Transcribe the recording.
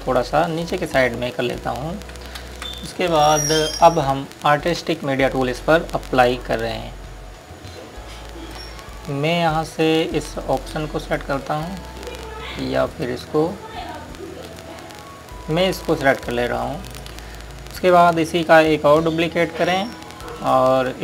थोड़ा सा नीचे के साइड में कर लेता हूँ। उसके बाद अब हम आर्टिस्टिक मीडिया टूल इस पर अप्लाई कर रहे हैं। मैं यहाँ से इस ऑप्शन को सेलेक्ट करता हूँ या फिर इसको सेलेक्ट कर ले रहा हूँ। उसके बाद इसी का एक और डुप्लीकेट करें और